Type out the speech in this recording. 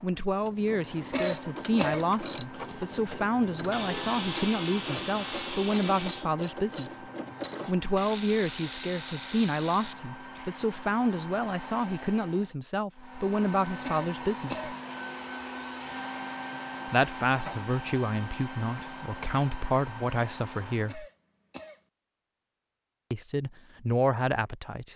When 12 years he scarce had seen, I lost him, but so found as well I saw he could not lose himself, but went about his father's business. When 12 years he scarce had seen, I lost him, but so found as well I saw he could not lose himself, but went about his father's business. That fast to virtue I impute not, or count part of what I suffer here. Tasted, nor had appetite.